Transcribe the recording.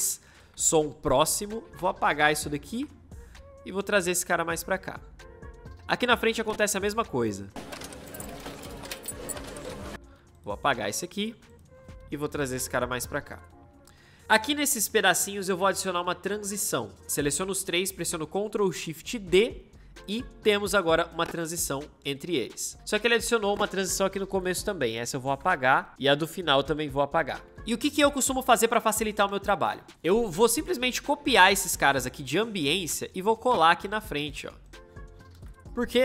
som próximo. Vou apagar isso daqui e vou trazer esse cara mais pra cá. Aqui na frente acontece a mesma coisa. Vou apagar esse aqui e vou trazer esse cara mais pra cá. Aqui nesses pedacinhos eu vou adicionar uma transição. Seleciono os três, pressiono Ctrl Shift D e temos agora uma transição entre eles. Só que ele adicionou uma transição aqui no começo também. Essa eu vou apagar e a do final também vou apagar. E o que eu costumo fazer para facilitar o meu trabalho? Eu vou simplesmente copiar esses caras aqui de ambiência e vou colar aqui na frente, ó. Porque